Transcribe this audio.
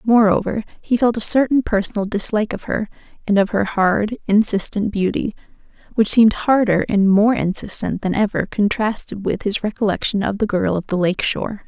Moreover, he felt a certain personal dislike of her, and of her hard, insistent beauty, which seemed harder and more insistent than ever contrasted with his recollection of the girl of the lake shore.